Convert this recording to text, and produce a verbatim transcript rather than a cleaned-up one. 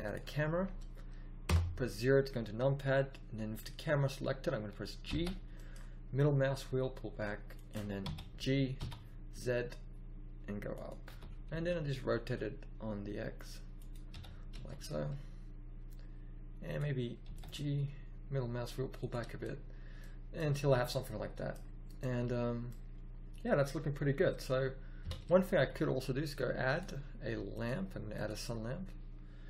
add a camera, press zero to go into numpad, and then with the camera selected, I'm going to press G, middle mouse wheel, pull back, and then G, Z, and go up. And then I just rotate it on the X, like so. And maybe G, middle mouse wheel, pull back a bit, until I have something like that. And um, yeah, that's looking pretty good. So one thing I could also do is go add a lamp and add a sun lamp.